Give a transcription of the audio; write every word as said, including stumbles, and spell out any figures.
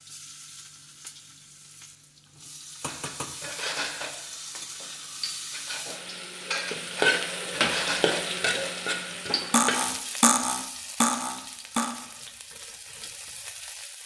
(no speech)